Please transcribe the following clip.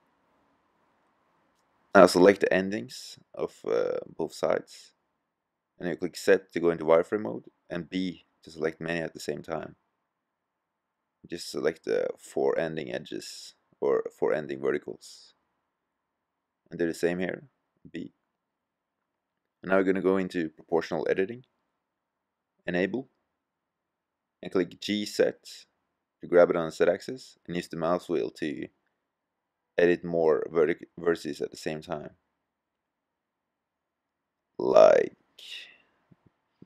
Now select the endings of both sides, and you click set to go into wireframe mode, and B to select many at the same time. Just select the 4 ending edges or 4 ending verticals, and do the same here, B. And now we're going to go into proportional editing, enable, and click G set to grab it on the Z axis, and use the mouse wheel to edit more vertices at the same time, like